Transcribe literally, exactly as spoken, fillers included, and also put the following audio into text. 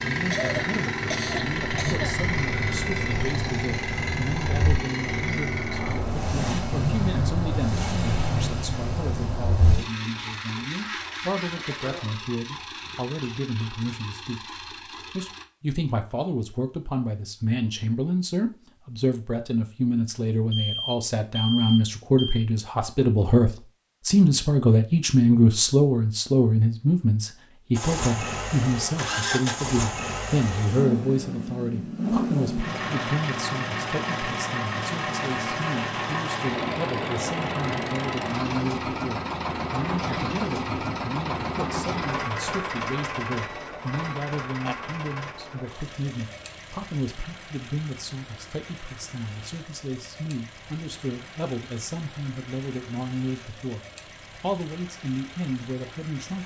It is incredible to see what suddenly and swiftly raised the dead, men gathered in hundreds. For a few minutes only then, "Flash," said Sparkle, as they followed the old man into his dining room. Robert looked at Bretton, who had already given him permission to speak. "You think my father was worked upon by this man Chamberlain, sir?" observed Bretton a few minutes later, when they had all sat down round Mister Quarterpage's hospitable hearth. It seemed to Sparkle that each man grew slower and slower in his movements. He felt that he himself was getting fatigued. Then he heard a voice of authority. It was perfectly thin with surface, tightly pressed in. The surface lay smooth, clear, straight, level, at the same time that rendered it non-musically good. Then, at the head of the carpet, and then at the foot, suddenly and swiftly raised the dead. Men gathered round hundreds with a quick movement. Coffin was packed to the brim with sawdust, tightly pressed down. The surface lay smooth, understood, leveled, as some hand had leveled it long years before. All the weights in the ends where the head and trunk